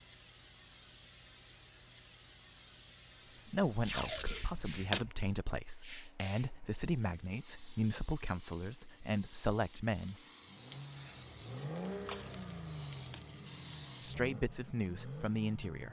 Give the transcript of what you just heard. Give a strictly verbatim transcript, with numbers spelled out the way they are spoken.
No one else could possibly have obtained a place, and the city magnates, municipal councilors, and select men. Stray bits of news from the interior.